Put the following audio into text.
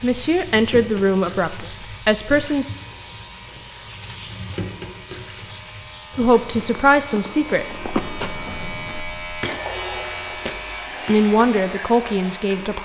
Monsieur entered the room abruptly, as a person who hoped to surprise some secret. And in wonder the Colchians gazed upon